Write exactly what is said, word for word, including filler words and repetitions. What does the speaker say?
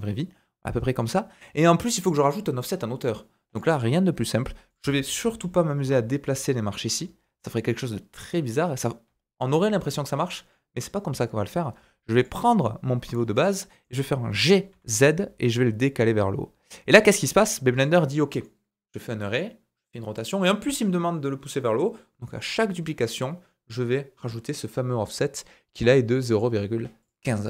vraie vie, à peu près comme ça. Et en plus, il faut que je rajoute un offset en hauteur. Donc là, rien de plus simple. Je vais surtout pas m'amuser à déplacer les marches ici. Ça ferait quelque chose de très bizarre. Et ça, on aurait l'impression que ça marche, mais c'est pas comme ça qu'on va le faire. Je vais prendre mon pivot de base, et je vais faire un G Z et je vais le décaler vers le haut. Et là, qu'est-ce qui se passe? Blender dit OK, je fais un arrêt, je fais une rotation, et en plus, il me demande de le pousser vers le haut. Donc à chaque duplication, je vais rajouter ce fameux offset qui là est de zéro virgule quinze.